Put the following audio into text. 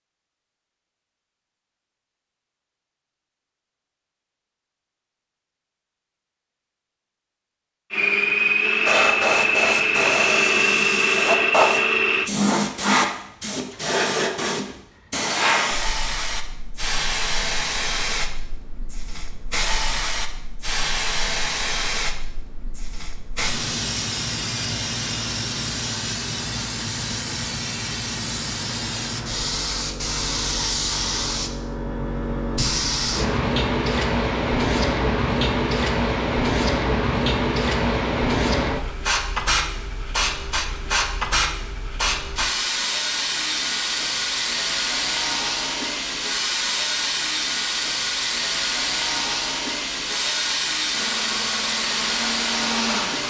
(no speech)